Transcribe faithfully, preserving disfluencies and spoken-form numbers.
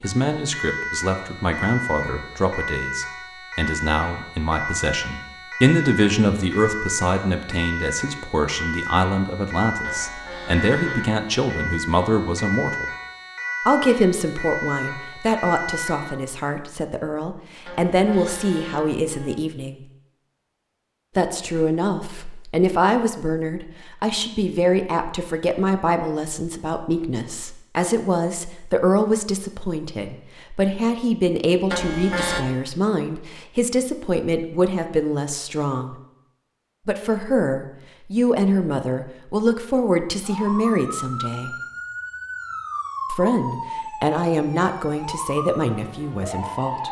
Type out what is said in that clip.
His manuscript was left with my grandfather, Dropides, and is now in my possession. In the division of the earth Poseidon obtained as his portion the island of Atlantis, and there he begat children whose mother was immortal. "I'll give him some port wine. That ought to soften his heart," said the Earl, "and then we'll see how he is in the evening." "That's true enough, and if I was Bernard, I should be very apt to forget my Bible lessons about meekness." As it was, the Earl was disappointed, but had he been able to read the squire's mind, his disappointment would have been less strong. "But for her, you and her mother will look forward to see her married some day." "Friend, and I am not going to say that my nephew was in fault.